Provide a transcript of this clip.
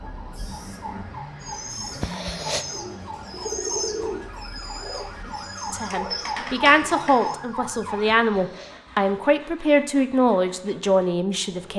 To him, began to halt and whistle for the animal. I am quite prepared to acknowledge that John Ames should have kept